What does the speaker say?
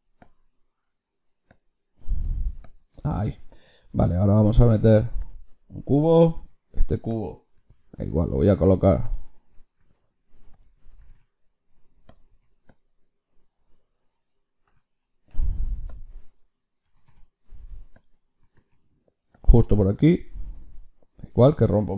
Ahí. Vale, ahora vamos a meter un cubo. Este cubo, igual lo voy a colocar justo por aquí, igual que rompo